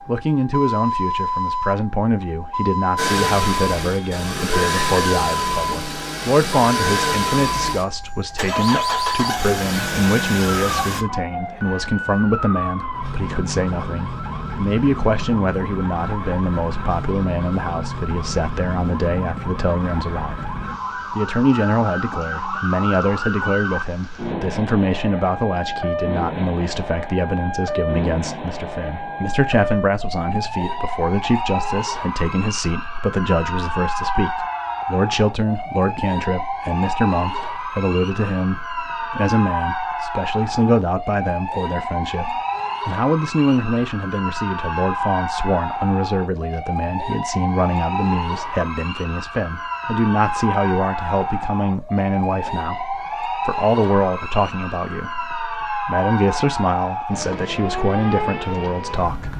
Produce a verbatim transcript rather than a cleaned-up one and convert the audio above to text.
Looking into his own future from his present point of view, he did not see how he could ever again appear before the eye of the public. Lord Fawn, to his infinite disgust, was taken to the prison in which Mealyus was detained, and was confronted with the man, but he could say nothing. It may be a question whether he would not have been the most popular man in the house could he have sat there on the day after the telegrams arrived. The Attorney General had declared, and many others had declared with him, that this information about the latchkey did not in the least affect the evidences given against Mister Finn. Mister Chaffanbrass was on his feet before the Chief Justice had taken his seat, but the judge was the first to speak. Lord Chiltern, Lord Cantrip, and Mister Monk had alluded to him as a man specially singled out by them for their friendship. And how would this new information have been received had Lord Fawn sworn unreservedly that the man he had seen running out of the mews had been Phineas Finn? I do not see how you are to help becoming man and wife now. For all the world are talking about you. Madame Goesler smiled and said that she was quite indifferent to the world's talk.